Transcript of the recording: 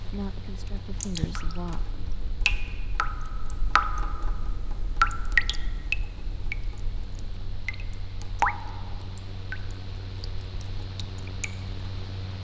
Not constructive fingers. Walk.